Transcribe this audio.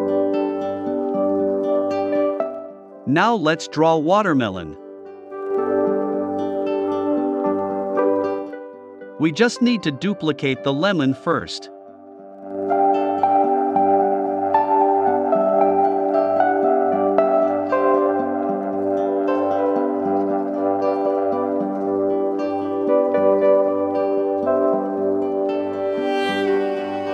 Now let's draw watermelon. We just need to duplicate the lemon first.